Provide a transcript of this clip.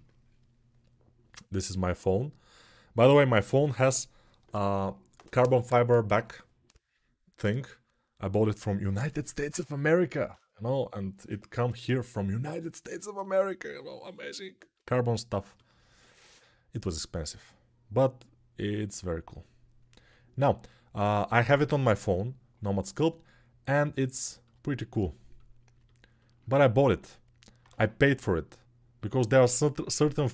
This is my phone. By the way, my phone has a carbon fiber back thing. I bought it from United States of America, you know, and it come here from United States of America, you know, amazing carbon stuff. It was expensive, but it's very cool. Now, I have it on my phone, Nomad Sculpt, and it's pretty cool. But I bought it. I paid for it because there are certain